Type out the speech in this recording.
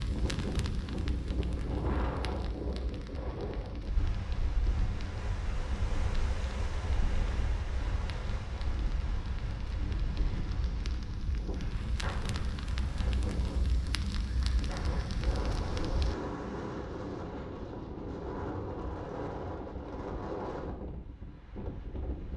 (no speech)